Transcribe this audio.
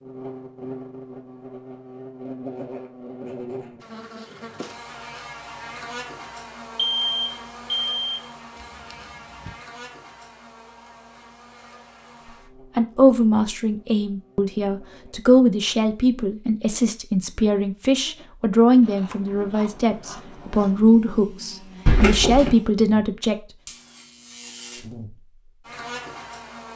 An overmastering aim here to go with the shell people and assist in spearing fish or drawing them from the river's depths upon rude hooks. And the shell people did not object.